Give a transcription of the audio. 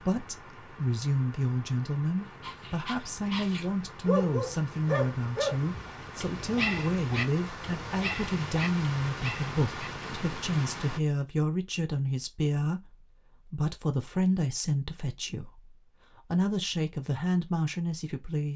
But, resumed the old gentleman, perhaps I may want to know something more about you, so tell me where you live, and I'll put it down in my pocket book. I have chanced to hear of your Richard and his beer, but for the friend I sent to fetch you. Another shake of the hand, Marchioness, if you please.